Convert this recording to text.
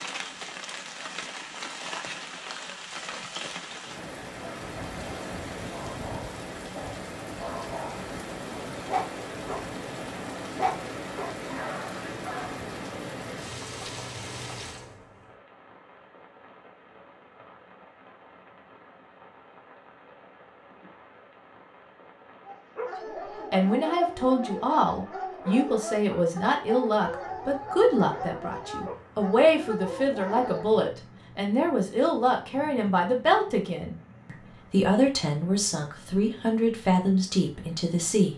And when I have told you all, you will say it was not ill luck, but good luck that brought you. Away flew the fiddler like a bullet, and there was ill luck carrying him by the belt again. The other 10 were sunk 300 fathoms deep into the sea.